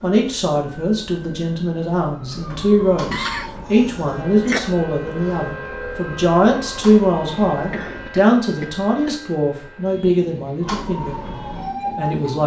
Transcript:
On each side of her stood the gentlemen-at-arms in 2 rows, each one a little smaller than the other, from giants 2 miles high down to the tiniest dwarf no bigger than my little finger. And it was like